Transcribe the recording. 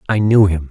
I knew him.